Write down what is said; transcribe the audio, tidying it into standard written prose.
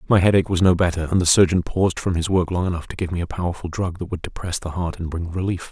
My headache was no better, and the surgeon paused from his work long enough to give me a powerful drug that would depress the heart and bring relief.